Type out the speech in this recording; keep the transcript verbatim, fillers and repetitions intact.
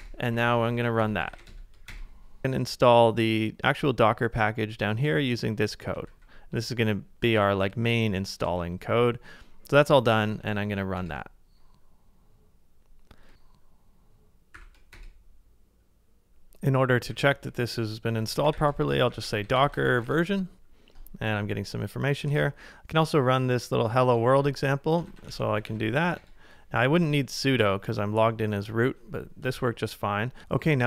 And now I'm going to run that. And install the actual Docker package down here using this code. This is going to be our like main installing code. So that's all done, and I'm going to run that. In order to check that this has been installed properly, I'll just say Docker version, and I'm getting some information here. I can also run this little hello world example, so I can do that. Now, I wouldn't need sudo because I'm logged in as root, but this worked just fine. Okay, now